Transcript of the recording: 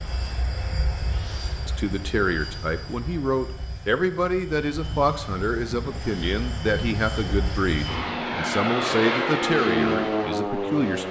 To the terrier type when he wrote, "Everybody that is a fox hunter is of opinion that he hath a good breed, and some will say that the terrier is a peculiar